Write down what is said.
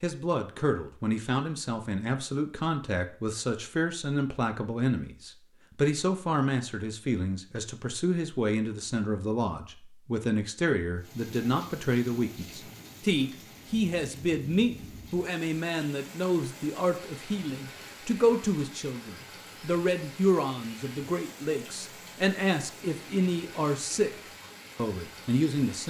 His blood curdled when he found himself in absolute contact with such fierce and implacable enemies, but he so far mastered his feelings as to pursue his way into the center of the lodge, with an exterior that did not betray the weakness. He has bid me, who am a man that knows the art of healing, to go to his children, the red Hurons of the Great Lakes, and ask if any are sick. And using the